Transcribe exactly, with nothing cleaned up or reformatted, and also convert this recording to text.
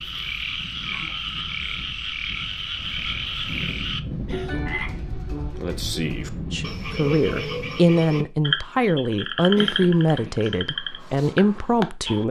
Let's see. Career in an entirely unpremeditated and impromptu